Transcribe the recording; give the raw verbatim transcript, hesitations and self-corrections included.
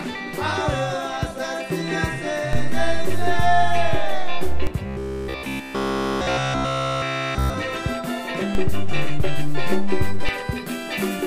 (no speech)